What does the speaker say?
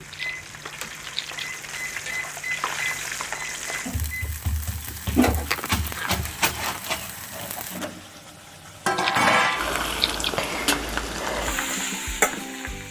(no speech)